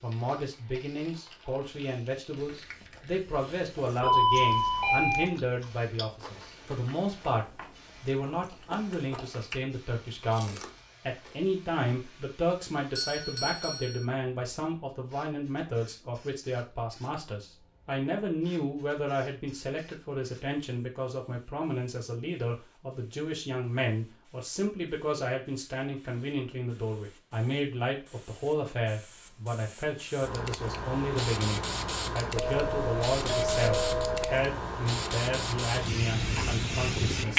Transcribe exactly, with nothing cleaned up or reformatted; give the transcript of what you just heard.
From modest beginnings, poultry and vegetables, they progressed to a larger game unhindered by the officers. For the most part, they were not unwilling to sustain the Turkish government. At any time, the Turks might decide to back up their demand by some of the violent methods of which they are past masters. I never knew whether I had been selected for his attention because of my prominence as a leader of the Jewish young men or simply because I had been standing conveniently in the doorway. I made light of the whole affair, but I felt sure that this was only the beginning. I could hear through the walls of the cell, heard him there the agony and unconsciousness